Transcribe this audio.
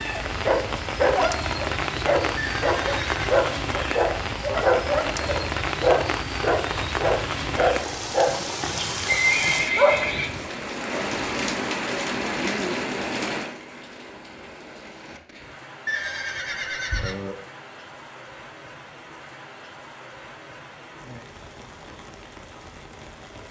(no speech)